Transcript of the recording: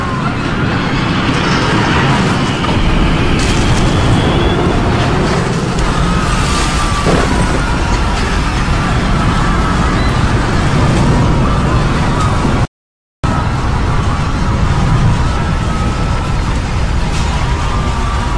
(no speech)